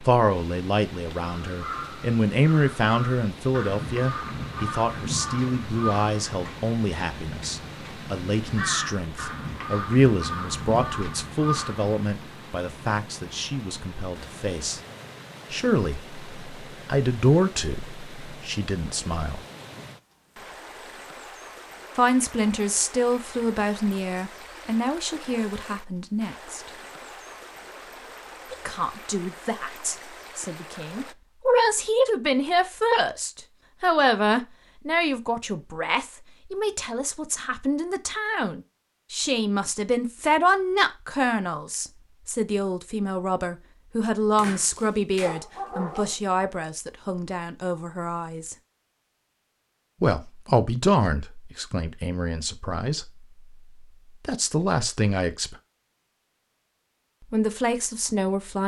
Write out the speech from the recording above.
Sorrow lay lightly around her, and when Amory found her in Philadelphia, he thought her steely blue eyes held only happiness, a latent strength. A realism was brought to its fullest development by the facts that she was compelled to face. Surely, I'd adore to. She didn't smile. Fine splinters still flew about in the air, and now we shall hear what happened next. "You can't do that," said the king, "or else he'd have been here first. However, now you've got your breath, you may tell us what's happened in the town." "She must have been fed on nut kernels," said the old female robber, who had a long scrubby beard and bushy eyebrows that hung down over her eyes. "Well, I'll be darned," exclaimed Amory in surprise. "That's the last thing I expect." When the flakes of snow were flying